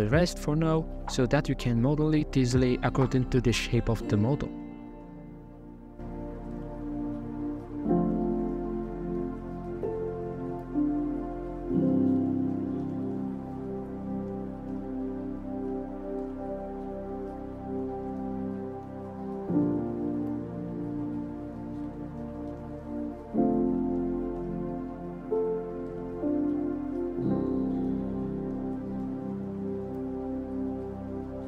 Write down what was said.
the rest for now, so that you can model it easily according to the shape of the model.